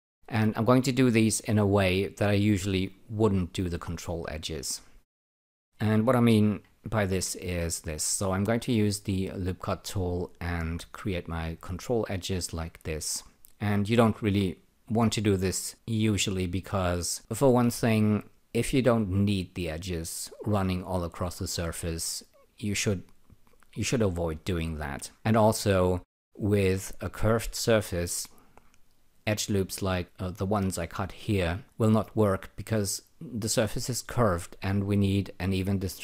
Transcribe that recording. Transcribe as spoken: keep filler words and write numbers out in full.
And I'm going to do these in a way that I usually wouldn't do the control edges. And what I mean by this is this. So I'm going to use the loop cut tool and create my control edges like this. And you don't really want to do this usually because, for one thing, if you don't need the edges running all across the surface, you should you should avoid doing that. And also, with a curved surface, edge loops like uh, the ones I cut here will not work because the surface is curved and we need an even distribution